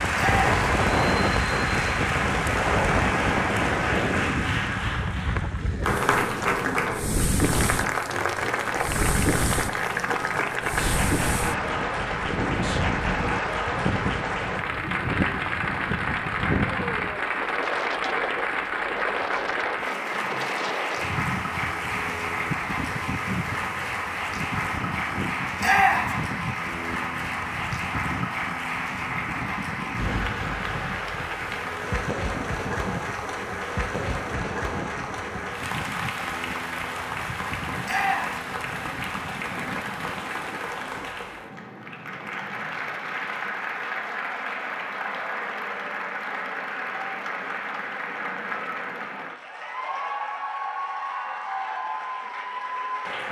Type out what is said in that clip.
(no speech)